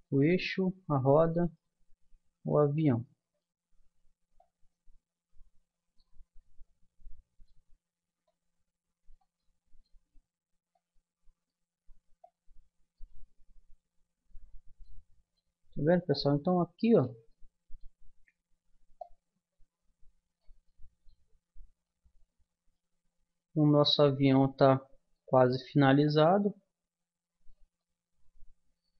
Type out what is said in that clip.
o eixo, a roda, o avião. Tá vendo, pessoal? Então aqui, ó, o nosso avião está quase finalizado.